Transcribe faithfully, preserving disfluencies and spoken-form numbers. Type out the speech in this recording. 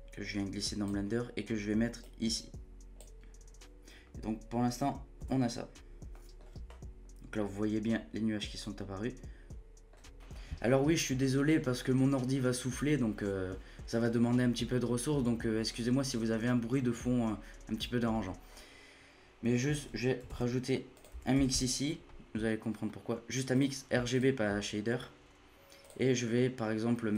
que je viens glisser dans Blender et que je vais mettre ici. Et donc pour l'instant, on a ça. Donc là, vous voyez bien les nuages qui sont apparus. Alors oui, je suis désolé parce que mon ordi va souffler, donc euh, ça va demander un petit peu de ressources. Donc euh, excusez-moi si vous avez un bruit de fond euh, un petit peu dérangeant. Mais juste, je vais rajouter un mix ici. Vous allez comprendre pourquoi. Juste un mix R G B, pas shader. Et je vais par exemple